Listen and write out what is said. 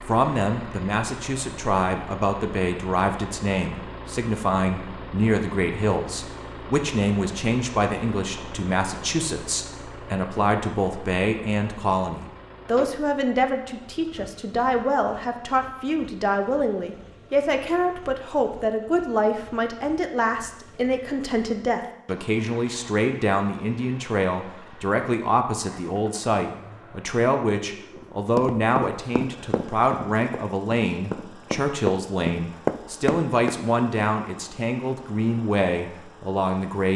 From them, the Massachusetts tribe about the bay derived its name, signifying near the great hills, which name was changed by the English to Massachusetts and applied to both bay and colony. Those who have endeavored to teach us to die well have taught few to die willingly. Yet I cannot but hope that a good life might end at last in a contented death. Occasionally strayed down the Indian Trail directly opposite the old site, a trail which, although now attained to the proud rank of a lane, Churchill's Lane, still invites one down its tangled green way along the gray